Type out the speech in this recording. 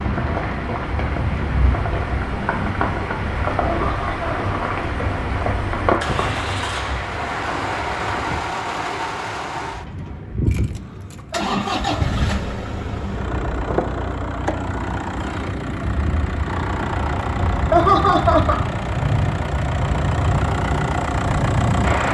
(no speech)